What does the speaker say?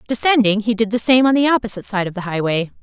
Descending, he did the same on the opposite side of the highway.